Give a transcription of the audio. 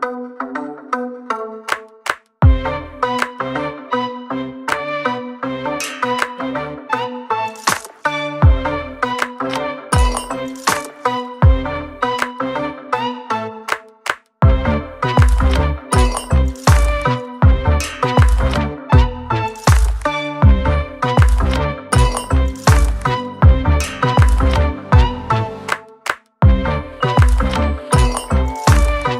(no speech)